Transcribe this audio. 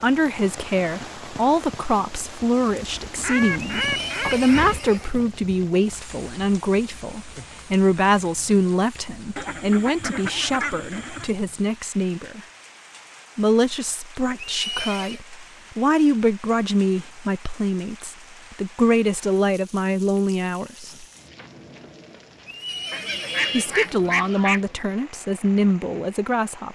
Under his care, all the crops flourished exceedingly, but the master proved to be wasteful and ungrateful, and Rubezahl soon left him and went to be shepherd to his next neighbor. "Malicious sprite," she cried, "why do you begrudge me my playmates, the greatest delight of my lonely hours?" He skipped along among the turnips as nimble as a grasshopper.